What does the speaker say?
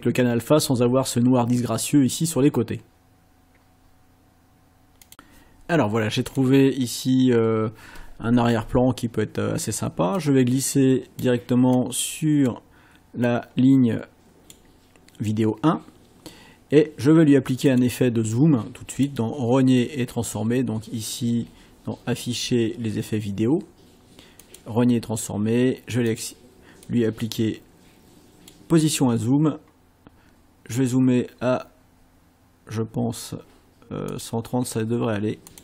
le canal alpha sans avoir ce noir disgracieux ici sur les côtés. Alors voilà, j'ai trouvé ici un arrière-plan qui peut être assez sympa. Je vais glisser directement sur la ligne vidéo 1 et je vais lui appliquer un effet de zoom tout de suite dans rogner et transformer. Donc ici dans afficher les effets vidéo, rogner et transformer, je vais lui appliquer position à zoom, je vais zoomer à, je pense, 130, ça devrait aller.